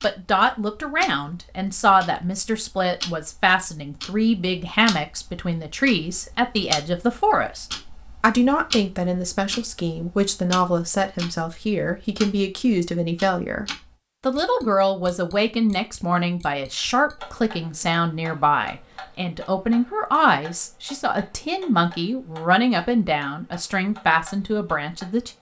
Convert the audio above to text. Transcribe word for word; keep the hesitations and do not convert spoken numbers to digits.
But Dot looked around and saw that Mister Split was fastening three big hammocks between the trees at the edge of the forest. I do not think that in the special scheme which the novelist set himself here he can be accused of any failure. The little girl was awakened next morning by a sharp clicking sound nearby, and opening her eyes, she saw a tin monkey running up and down a string fastened to a branch of the